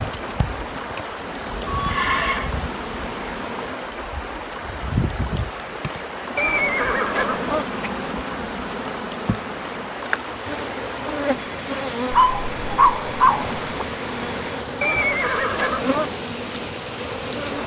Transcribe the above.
(no speech)